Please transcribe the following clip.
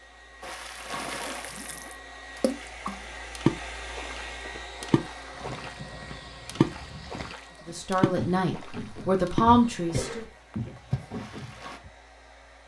The starlit night, where the palm trees stood.